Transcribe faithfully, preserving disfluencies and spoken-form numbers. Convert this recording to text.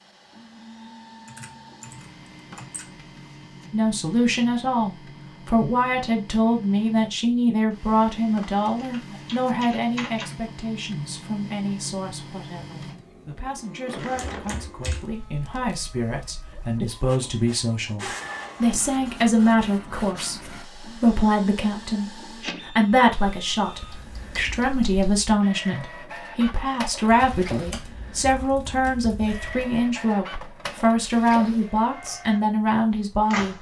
No solution at all, for Wyatt had told me that she neither brought him a dollar nor had any expectations from any source whatever. The passengers were, consequently, in high spirits and disposed to be social. They sank as a matter of course, replied the captain, and that like a shot. Extremity of astonishment. He passed rapidly several turns of a three-inch rope, first around his box and then around his body,